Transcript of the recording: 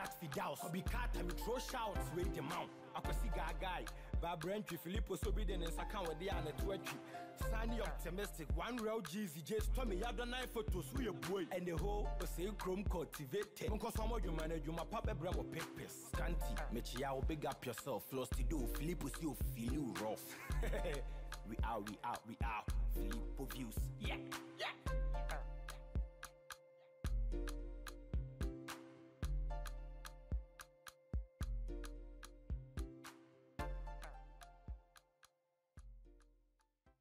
That Fidaus, I'll be cat and throw shouts with the mount. I could see guy, Babrentry, Filippo Sobiden and Sakan with the other 20. Sunny optimistic, one real Jeezy, just told me you have the knife photos with your boy. And the whole say chrome cultivated. Because some of you manage you, my papa bravo papers. Scanty, Mechia will big up yourself, floss to do, Filippo still feel you rough. We out, Filippo views, yeah.